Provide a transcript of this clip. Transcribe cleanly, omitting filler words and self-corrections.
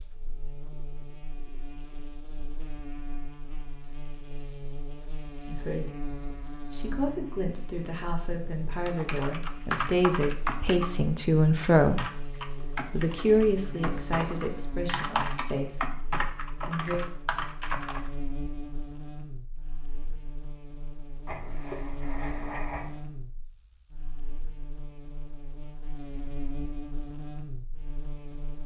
Hood. She caught a glimpse through the half-open parlour door of David pacing to and fro, with a curiously excited expression on his face, and heard